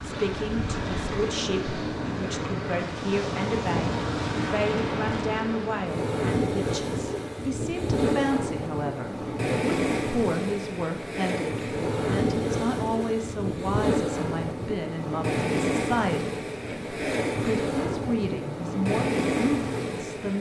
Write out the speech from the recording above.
Speaking to this good ship, which could both hear and obey, the bay would run down the whale and the bitches. He seemed to be bouncing, however, before his work ended, and he was not always so wise as he might have been in Mumpkin's society. But his reading was more